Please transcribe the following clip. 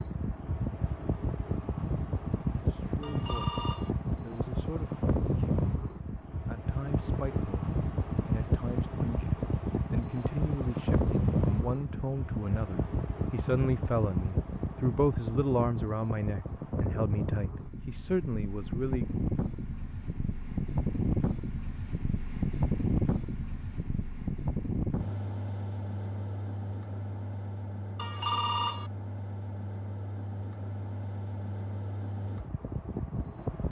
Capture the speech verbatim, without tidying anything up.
This is really important. There was a sort of perfect humor, at times spiteful, and at times cringing, and continually shifting from one tone to another. He suddenly fell on me, threw both his little arms around my neck, and held me tight. He certainly was really